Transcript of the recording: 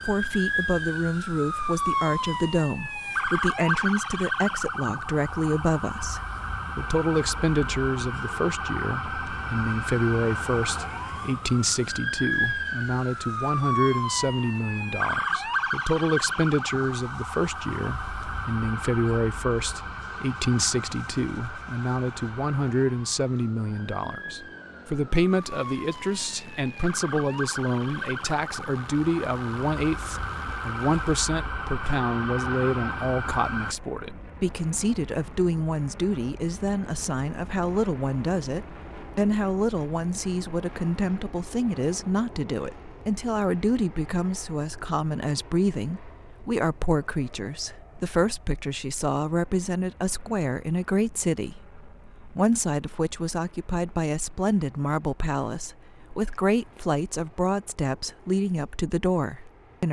4 feet above the room's roof was the arch of the dome, with the entrance to the exit lock directly above us. The total expenditures of the first year, ending February 1st, 1862, amounted to $170 million. The total expenditures of the first year, ending February 1st, 1862, amounted to $170 million. For the payment of the interest and principal of this loan, a tax or duty of 1/8 of 1% per pound was laid on all cotton exported. To be conceited of doing one's duty is then a sign of how little one does it, and how little one sees what a contemptible thing it is not to do it. Until our duty becomes to us common as breathing, we are poor creatures. The first picture she saw represented a square in a great city, one side of which was occupied by a splendid marble palace, with great flights of broad steps leading up to the door.